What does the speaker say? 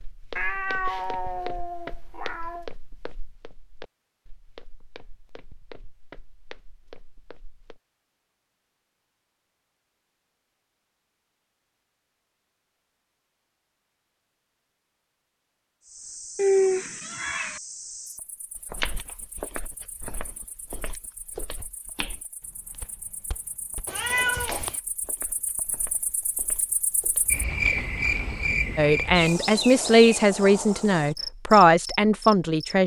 And, as Miss Lees has reason to know, prized and fondly treasured.